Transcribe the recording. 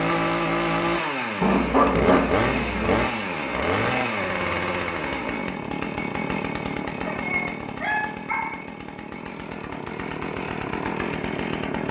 (no speech)